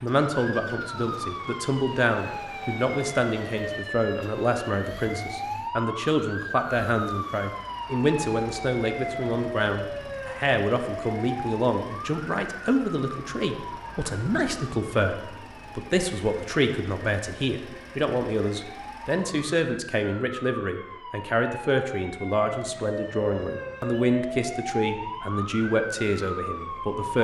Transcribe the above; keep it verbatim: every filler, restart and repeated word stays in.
The man told about Humpty Dumpty that tumbled down, who notwithstanding came to the throne and at last married the princess, and the children clapped their hands and cried. In winter, when the snow lay glittering on the ground, a hare would often come leaping along and jump right over the little tree. What a nice little fir! But this was what the tree could not bear to hear. We don't want the others. Then two servants came in rich livery and carried the fir tree into a large and splendid drawing room, and the wind kissed the tree and the dew wept tears over him, but the fir